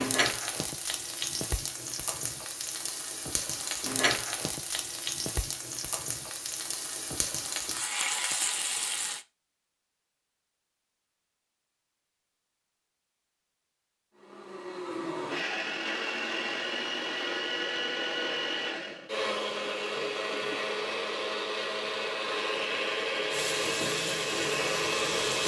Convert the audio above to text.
(no speech)